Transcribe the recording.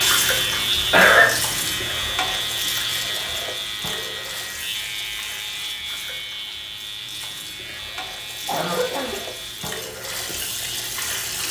(no speech)